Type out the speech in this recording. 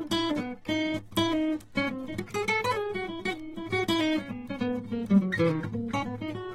(no speech)